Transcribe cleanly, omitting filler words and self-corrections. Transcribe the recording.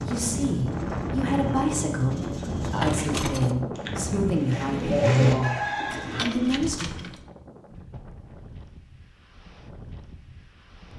You see, you had a bicycle, Elsie put in, smoothing the highway on the wall, and you noticed it.